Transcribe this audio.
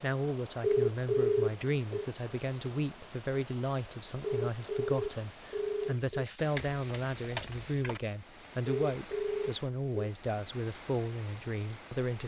Now all that I can remember of my dream is that I began to weep for very delight of something I had forgotten, and that I fell down the ladder into the room again, and awoke, as one always does with a fall in a dream, rather into